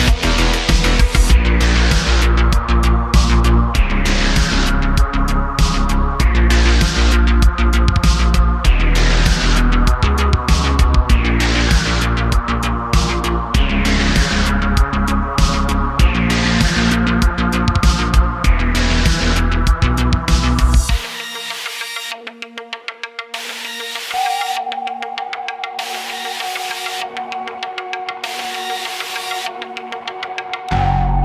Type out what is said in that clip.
(no speech)